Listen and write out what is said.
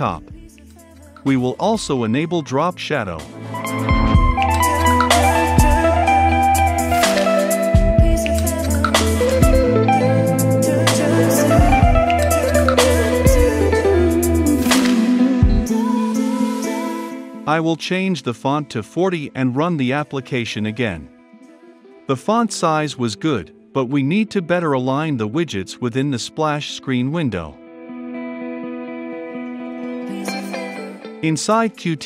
top. We will also enable drop shadow. I will change the font to 40 and run the application again. The font size was good, but we need to better align the widgets within the splash screen window. Inside Qt